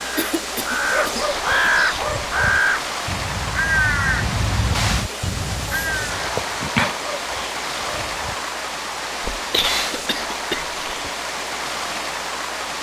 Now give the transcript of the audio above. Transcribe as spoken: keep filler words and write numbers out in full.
(no speech)